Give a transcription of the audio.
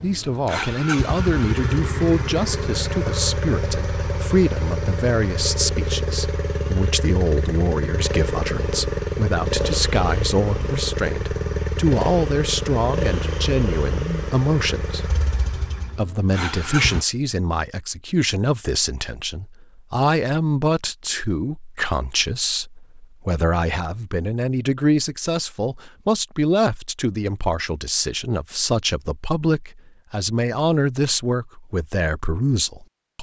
Least of all can any other meter do full justice to the spirit and freedom of the various speeches, in which the old warriors give utterance, without disguise or restraint, to all their strong and genuine emotions. Of the many deficiencies in my execution of this intention, I am but too conscious. Whether I have been in any degree successful must be left to the impartial decision of such of the public as may honor this work with their perusal.